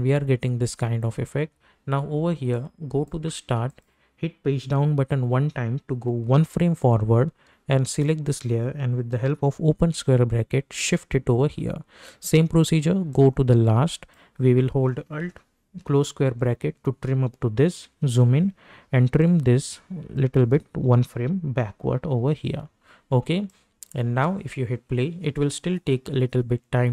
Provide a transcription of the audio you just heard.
we are getting this kind of effect. Now over here, go to the start, hit page down button one time to go one frame forward and select this layer, and with the help of open square bracket, shift it over here. Same procedure, go to the last, we will hold Alt, close square bracket to trim up to this, zoom in and trim this little bit one frame backward over here. Okay, and now if you hit play, it will still take a little bit time